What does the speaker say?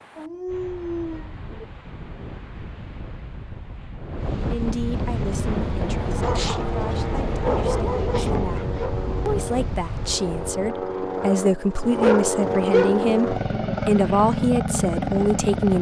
Indeed, I listened with interest. She thought she'd like to understand what's the matter. Always like that, she answered, as though completely misapprehending him, and of all he had said, only taking